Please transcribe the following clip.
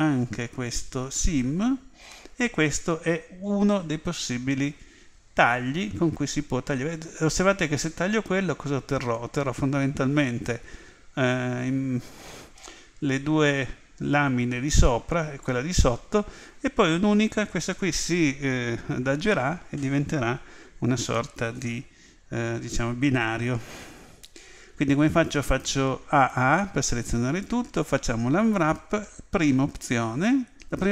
anche questo sim, e questo è uno dei possibili tagli con cui si può tagliare. Osservate che se taglio quello, cosa otterrò? Otterrò fondamentalmente le due lamine di sopra e quella di sotto, e poi un'unica, questa qui si adagerà e diventerà una sorta di diciamo binario. Quindi come faccio? Faccio AA per selezionare tutto, facciamo l'unwrap, prima opzione,